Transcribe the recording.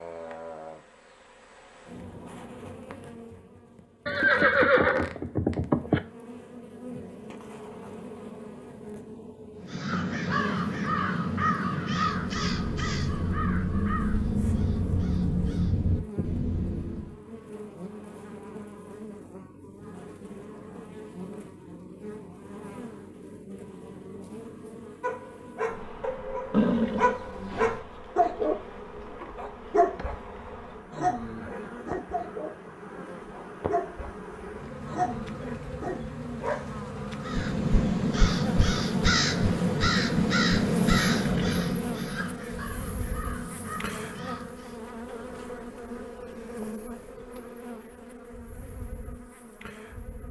(no speech)